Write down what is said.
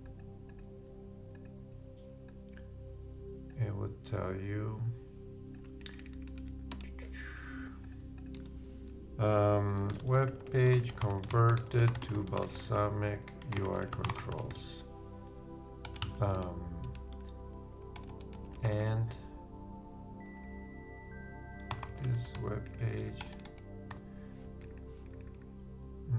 it would tell you web page converted to Balsamiq UI controls, and this web page